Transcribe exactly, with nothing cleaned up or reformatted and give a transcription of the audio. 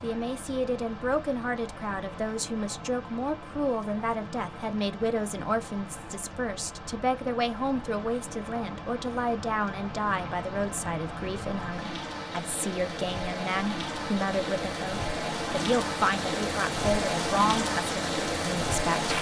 The emaciated and broken-hearted crowd of those whom a stroke more cruel than that of death had made widows and orphans dispersed, to beg their way home through a wasted land, or to lie down and die by the roadside of grief and hunger. "I see your game, young man," he muttered with an oath, "but you'll find that we've got hold of the wrong customer, you expect."